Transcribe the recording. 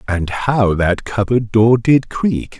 and how that cupboard door did creak.